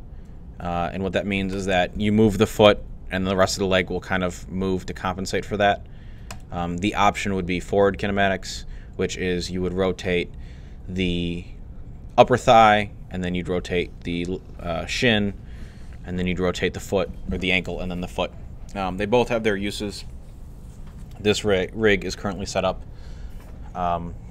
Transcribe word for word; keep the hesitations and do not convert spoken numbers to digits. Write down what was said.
Uh, and what that means is that you move the foot and the rest of the leg will kind of move to compensate for that. Um, the option would be forward kinematics, which is you would rotate the upper thigh, and then you'd rotate the uh, shin, and then you'd rotate the foot, or the ankle, and then the foot. Um, they both have their uses. This rig, rig is currently set up um,